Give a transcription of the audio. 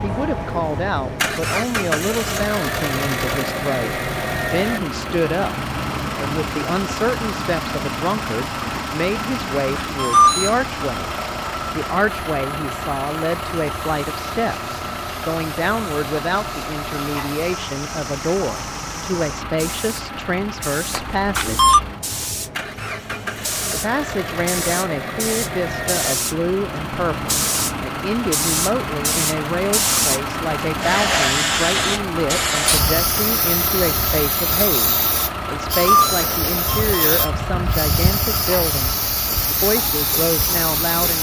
He would have called out, but only a little sound came into his throat. Then he stood up, and with the uncertain steps of a drunkard, made his way towards the archway. The archway, he saw, led to a flight of steps, going downward without the intermediation of a door, to a spacious, transverse passage. The passage ran down a cool vista of blue and purple, and ended remotely in a railed space like a balcony brightly lit and projecting into a space of haze, a space like the interior of some gigantic building. Voices rose now loud and